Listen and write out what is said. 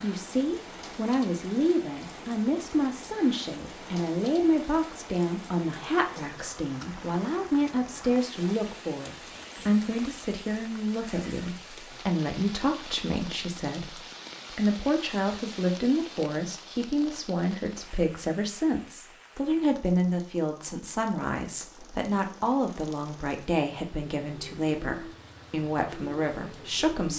You see, when I was leaving I missed my sunshade, and I laid my box down on the hat rack stand while I went upstairs to look for it." "I'm going to sit here and look at you, and let you talk to me," she said. And the poor child has lived in the forest, keeping the swineherd's pigs ever since. The Loon had been in the field since sunrise, but not all of the long bright day had been given to labor. Being wet from the river shook him